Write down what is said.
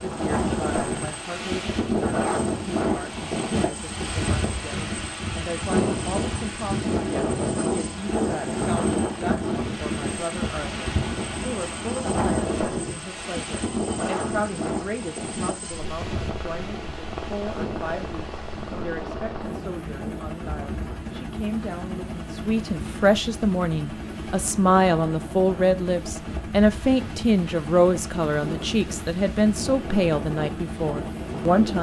Sweet and fresh as the morning, a smile on the full red lips, and a faint tinge of rose color on the cheeks that had been so pale the night before. One time